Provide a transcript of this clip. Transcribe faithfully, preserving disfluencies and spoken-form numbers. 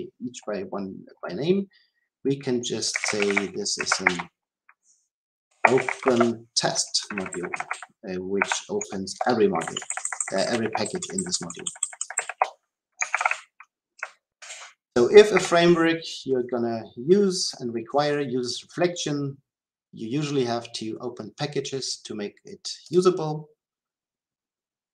each by one by name. We can just say this is an open test module, uh, which opens every module, uh, every package in this module. So if a framework you're gonna use and require uses reflection, you usually have to open packages to make it usable.